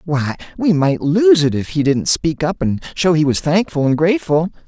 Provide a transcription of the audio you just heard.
Why, we might lose it if he didn't speak up and show he was thankful and grateful.